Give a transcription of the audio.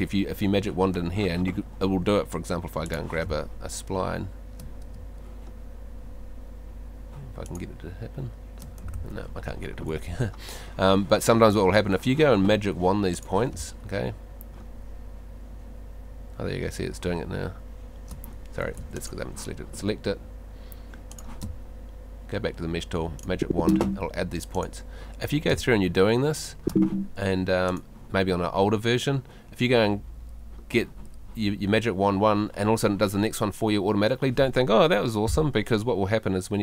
If you magic wand in here, and it will do it. For example, if I go and grab a spline, if I can get it to happen. No, I can't get it to work. But sometimes what will happen if you go and magic wand these points, okay? Oh, there you go. See, it's doing it now. Sorry, that's because I haven't selected it. Select it. Go back to the mesh tool, magic wand. It'll add these points. If you go through and you're doing this, and maybe on an older version, if you go and get your magic wand one, and also it does the next one for you automatically, don't think, oh, that was awesome, because what will happen is when